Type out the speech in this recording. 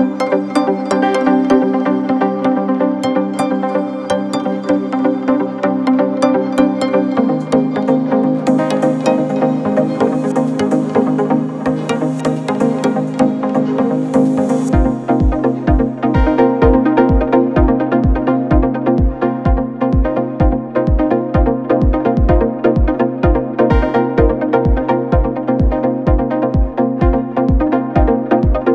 (no speech)